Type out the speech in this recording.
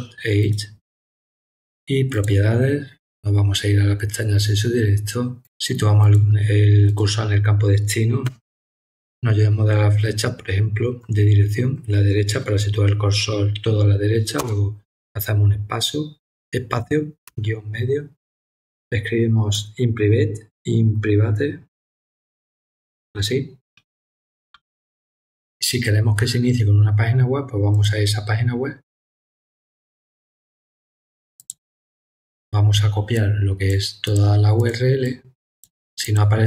Age y propiedades. Nos vamos a ir a la pestaña acceso directo. Situamos el cursor en el campo destino. Nos llevamos de las flechas, por ejemplo, de dirección, la derecha para situar el cursor todo a la derecha. Luego hacemos un espacio, guión medio. Escribimos in-private, así. Si queremos que se inicie con una página web, pues vamos a esa página web. Vamos a copiar lo que es toda la URL. Si no aparece